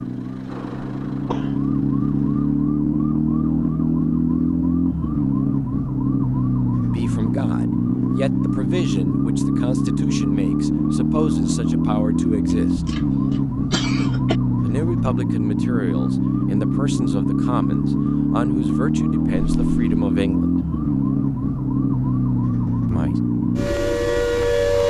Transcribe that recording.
Be from God. Yet the provision which the Constitution makes supposes such a power to exist. The new Republican materials in the persons of the Commons, on whose virtue depends the freedom of England.